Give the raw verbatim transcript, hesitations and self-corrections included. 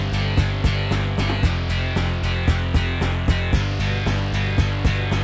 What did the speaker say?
(no speech)